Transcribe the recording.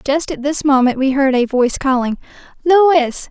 Just at this moment we heard a voice calling, "Louis!